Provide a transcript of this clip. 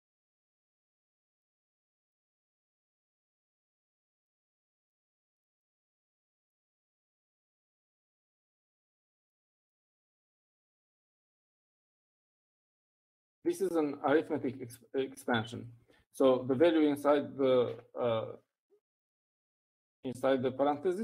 This is an arithmetic expansion. So the value inside the parentheses